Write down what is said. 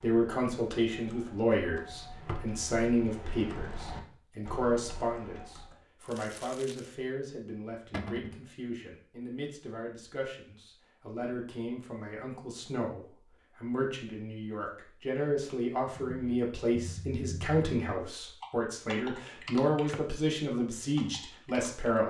There were consultations with lawyers, and signing of papers, and correspondence, for my father's affairs had been left in great confusion. In the midst of our discussions, a letter came from my Uncle Snow, a merchant in New York, generously offering me a place in his counting house, Horst later, nor was the position of the besieged less perilous.